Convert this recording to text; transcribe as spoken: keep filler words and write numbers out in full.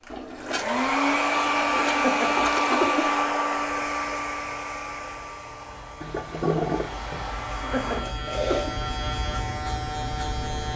(no speech)